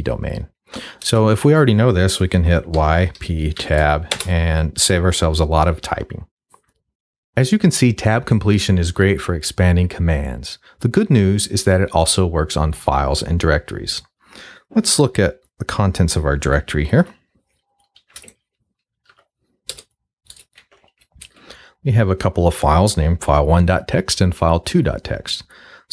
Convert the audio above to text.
domain. So if we already know this, we can hit YP tab and save ourselves a lot of typing. As you can see, tab completion is great for expanding commands. The good news is that it also works on files and directories. Let's look at the contents of our directory here. We have a couple of files named file1.txt and file2.txt.